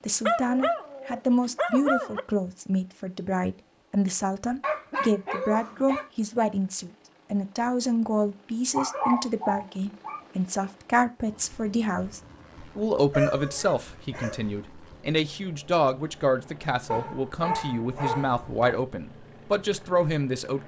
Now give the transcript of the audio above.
The sultana had the most beautiful clothes made for the bride, and the sultan gave the bridegroom his wedding suit and 1,000 gold pieces into the bargain, and soft carpets for the house. "Will open of itself," he continued, "and a huge dog which guards the castle will come to you with his mouth wide open. But just throw him this oat